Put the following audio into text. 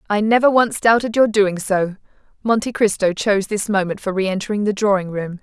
I never once doubted your doing so. Monte Cristo chose this moment for re-entering the drawing room.